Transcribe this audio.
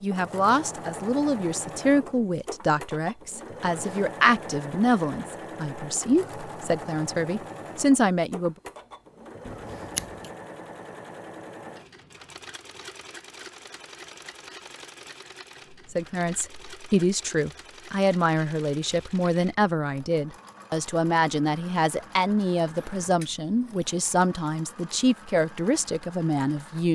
You have lost as little of your satirical wit, Dr. X, as of your active benevolence, I perceive, said Clarence Hervey, since I met you said Clarence. It is true. I admire her ladyship more than ever I did. As to imagine that he has any of the presumption, which is sometimes the chief characteristic of a man of